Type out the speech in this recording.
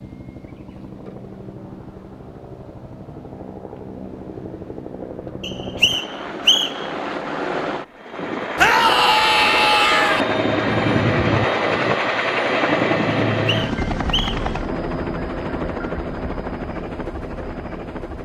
(no speech)